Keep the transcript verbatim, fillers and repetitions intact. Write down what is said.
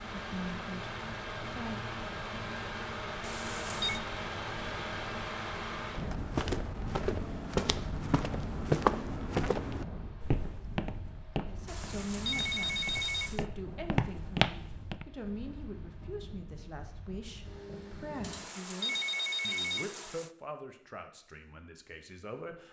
Entendi. É. I said so many a times he would do anything for me. You don't mean he would refuse me this last wish, or prayer, if you will. He whips her father's trout stream when this case is over,